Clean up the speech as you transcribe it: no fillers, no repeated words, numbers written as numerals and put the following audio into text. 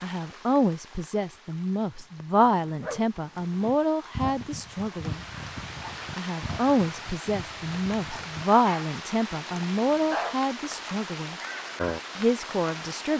I have always possessed the most violent temper a mortal had to struggle with. I have always possessed the most violent temper a mortal had to struggle with. His corps of distributors